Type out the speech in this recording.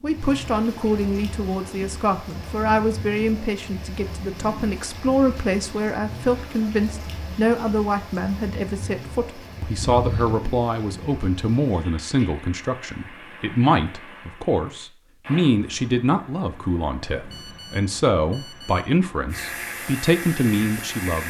We pushed on accordingly towards the escarpment, for I was very impatient to get to the top and explore a place where I felt convinced no other white man had ever set foot. He saw that her reply was open to more than a single construction. It might, of course, mean that she did not love Kulon Tith, and so, by inference, be taken to mean that she loved